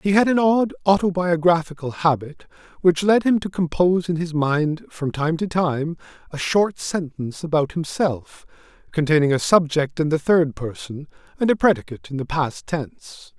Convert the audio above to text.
He had an odd autobiographical habit, which led him to compose in his mind, from time to time, a short sentence about himself, containing a subject in the third person and a predicate in the past tense.